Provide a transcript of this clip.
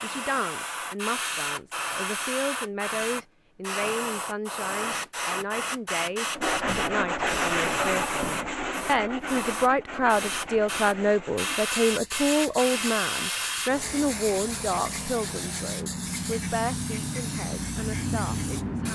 and she danced, and must dance, over fields and meadows, in rain and sunshine, by night and day, and at night almost fearful. Then, through the bright crowd of steel-clad nobles, there came a tall old man, dressed in a worn, dark pilgrim's robe, with bare feet and head, and a staff in his hand.